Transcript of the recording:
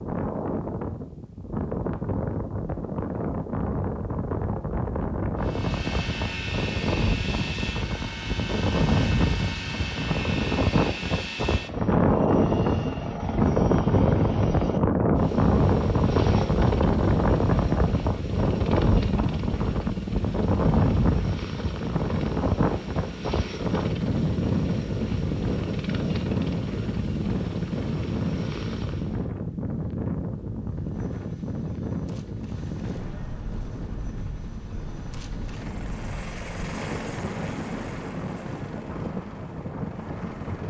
(no speech)